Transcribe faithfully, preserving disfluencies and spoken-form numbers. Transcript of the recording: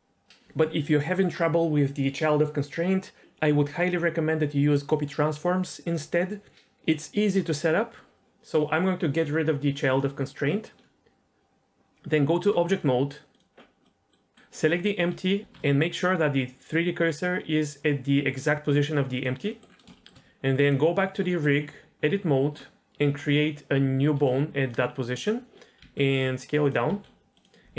But if you're having trouble with the child of constraint, I would highly recommend that you use copy transforms instead. It's easy to set up, so I'm going to get rid of the child of constraint. Then go to object mode, select the empty, and make sure that the three D cursor is at the exact position of the empty. And then go back to the rig, edit mode, and create a new bone at that position, and scale it down.